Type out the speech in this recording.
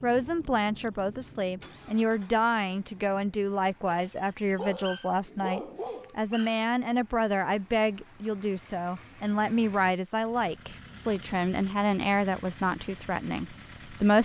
Rose and Blanche are both asleep, and you are dying to go and do likewise after your vigils last night. As a man and a brother, I beg you'll do so, and let me ride as I like. Trimmed and had an air that was not too threatening. The most